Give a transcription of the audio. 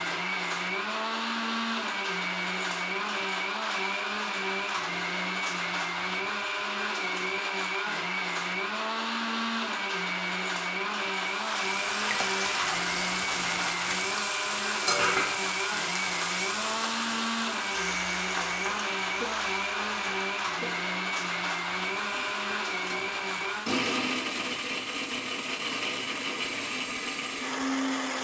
(no speech)